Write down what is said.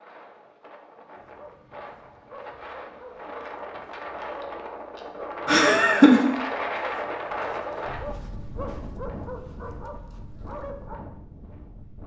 (no speech)